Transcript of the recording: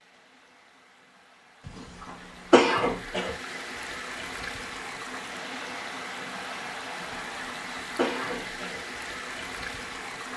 (no speech)